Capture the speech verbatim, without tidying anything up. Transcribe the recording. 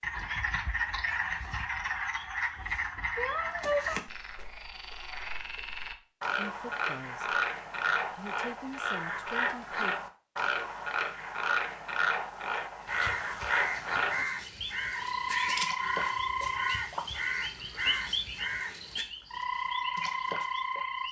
and footballs. I had taken some twenty paper